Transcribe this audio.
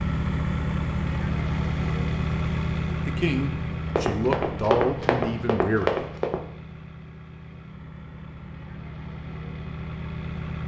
The king, she looked dull and even weary.